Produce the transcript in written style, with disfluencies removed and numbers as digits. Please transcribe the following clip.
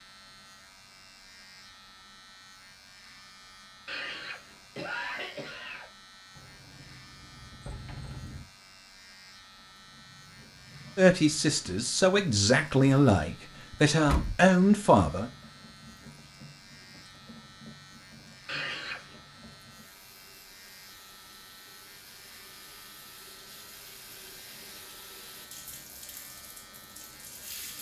"30 sisters so exactly alike that our own father..."